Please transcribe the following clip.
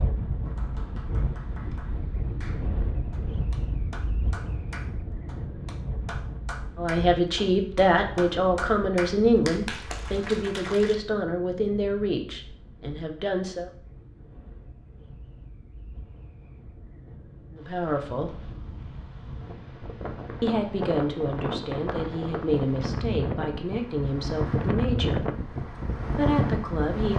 I have achieved that which all commoners in England think to be the greatest honor within their reach, and have done so. The powerful. He had begun to understand that he had made a mistake by connecting himself with the Major, but at the club he